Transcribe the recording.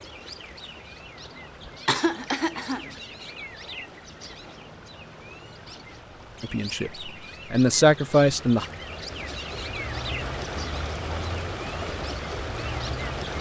Championship. And the sacrifice and the